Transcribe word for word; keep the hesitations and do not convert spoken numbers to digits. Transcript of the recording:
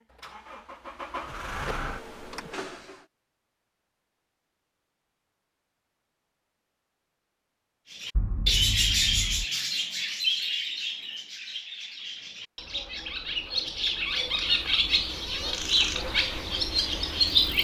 (no speech)